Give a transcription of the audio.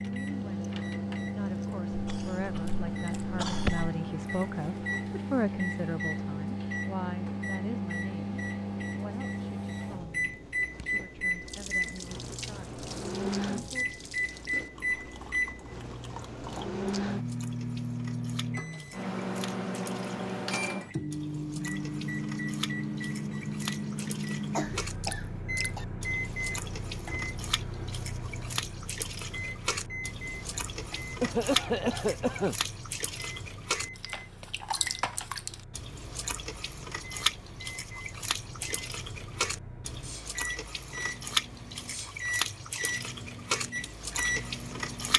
Not, of course, forever, like that Carmen's malady he spoke of, but for a considerable time. Why, that is my name. What else should you call me? She returned, evidently with surprise.